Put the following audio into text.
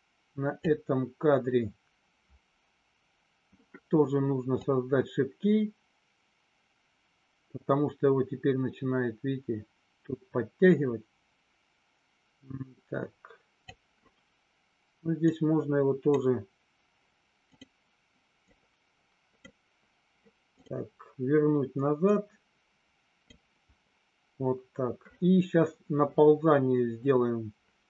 На этом кадре тоже нужно создать шипкей, потому что его теперь начинает, видите, тут подтягивать. Так, ну, здесь можно его тоже так вернуть назад. Вот так. И сейчас наползание сделаем